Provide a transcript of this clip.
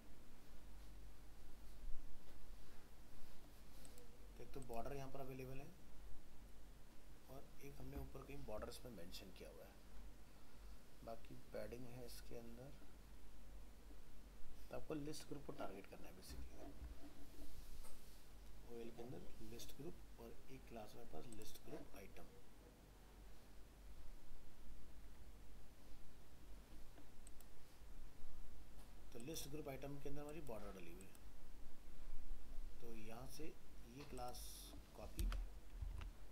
एक तो बॉर्डर यहाँ पर अवेलेबल है और एक हमने ऊपर कहीं बॉर्डर्स में मेंशन किया हुआ है। बाकी पैडिंग है इसके अंदर। तो आपको लिस्ट ग्रुप को टारगेट करना है बेसिकली। ओएल के अंदर लिस्ट ग्रुप और एक क्लास में पास लिस्ट ग्रुप आइटम। तो लिस्ट ग्रुप आइटम के अंदर हमारी बॉर्डर डली हुई है। तो यहाँ से ये क्लास कॉपी